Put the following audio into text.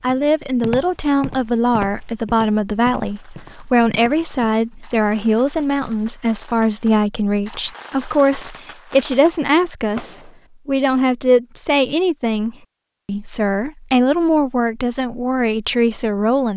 I live in the little town of Villar at the bottom of the valley, where on every side there are hills and mountains as far as the eye can reach. Of course, if she doesn't ask us, we don't have to say anything. Sir, a little more work doesn't worry Teresa Rowland.